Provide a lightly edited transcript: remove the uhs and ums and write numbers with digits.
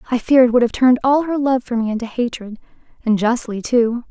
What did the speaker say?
I feared would have turned all her love for me into hatred, and justly too.